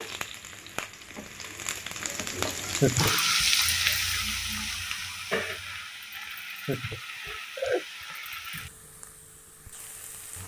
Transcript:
(no speech)